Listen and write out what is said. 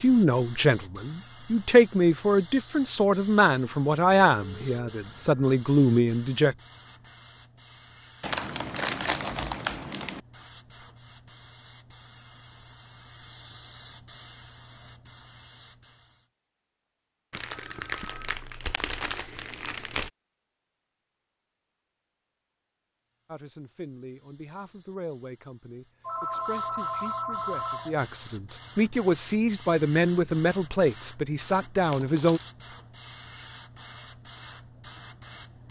"You know, gentlemen, you take me for a different sort of man from what I am," he added, suddenly gloomy and dejected. Patterson Finlay, on behalf of the railway company, expressed his deep regret at the accident. Mitya was seized by the men with the metal plates, but he sat down of his own